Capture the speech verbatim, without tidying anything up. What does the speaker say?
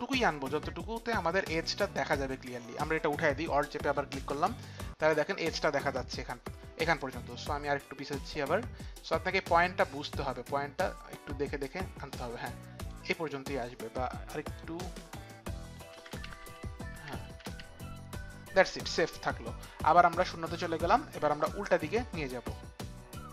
টুকুই আনবো যতটুকুতে আমাদের এজটা দেখা যাবে ক্লিয়ারলি। আমরা এটা উঠাই দিই, অল্ট চেপে আবার ক্লিক করলাম, তাহলে দেখেন এজটা দেখা যাচ্ছে এখান এখান পর্যন্ত। সো আমি আর একটু পিছিয়ে যাচ্ছি আবার। সো আপনাকে পয়েন্টটা বুঝতে হবে, পয়েন্টটা একটু দেখে দেখে আনতে হবে। হ্যাঁ এই পর্যন্তই আসবে বা আরেকটু, হ্যাঁ দ্যাটস ইট, সেফ থাকলো। আবার আমরা শূন্যতে চলে গেলাম, এবার আমরা উল্টা দিকে নিয়ে যাব।